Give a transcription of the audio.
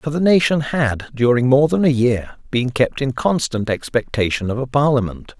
for the nation had, during more than a year, been kept in constant expectation of a parliament.